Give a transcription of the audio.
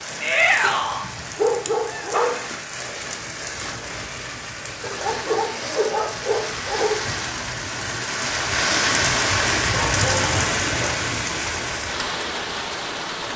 (no speech)